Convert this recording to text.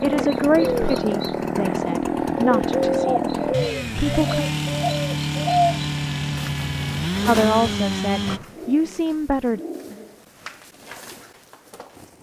It is a great pity, they said, not to see it. People come. Mother also said, "You seem better."